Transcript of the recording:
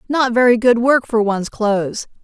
Not very good work for one's clothes.